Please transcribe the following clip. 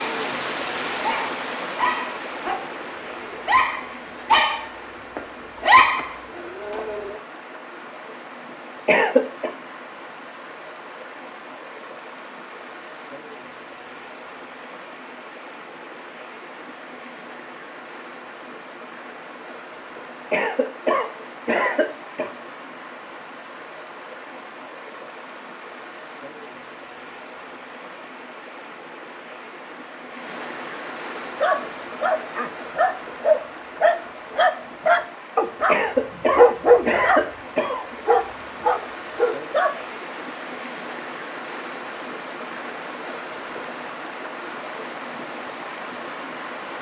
(no speech)